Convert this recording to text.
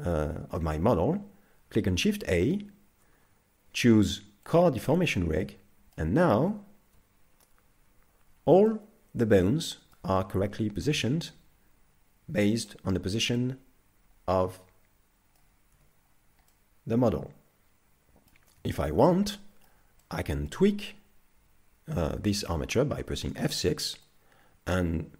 of my model, click on Shift A, choose core deformation rig, and now all the bones are correctly positioned based on the position of the model. If I want, I can tweak this armature by pressing F6, and